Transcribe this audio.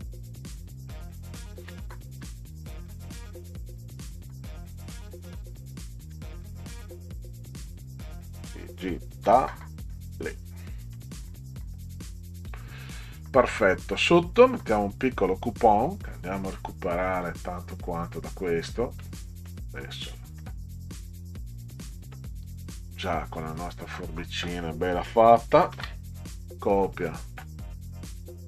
Digitale. Perfetto. Sotto mettiamo un piccolo coupon che andiamo a recuperare tanto quanto da questo. Adesso già con la nostra forbicina bella fatta, copia